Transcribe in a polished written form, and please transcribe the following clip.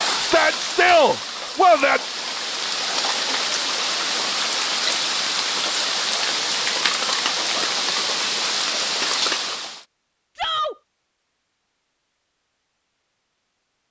Stand still! Well then!